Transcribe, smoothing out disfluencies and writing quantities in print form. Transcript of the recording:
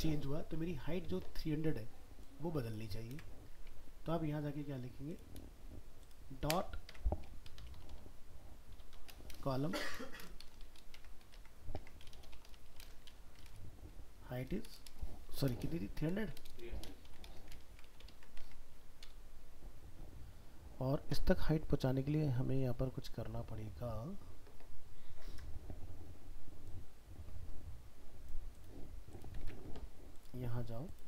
Change हुआ तो मेरी हाइट जो 300 है वो बदलनी चाहिए। तो आप यहाँ जाके क्या लिखेंगे, dot column height is, sorry कितनी थी 300, और इस तक हाइट पहुंचाने के लिए हमें यहाँ पर कुछ करना पड़ेगा। यहाँ जाओ,